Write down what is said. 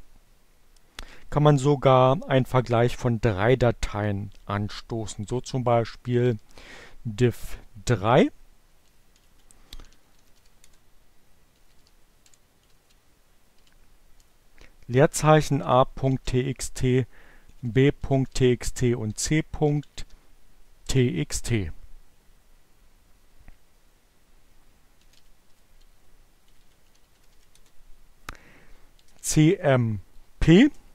kann man sogar einen Vergleich von 3 Dateien anstoßen. So zum Beispiel diff3 Leerzeichen a.txt, b.txt und c.txt. cmp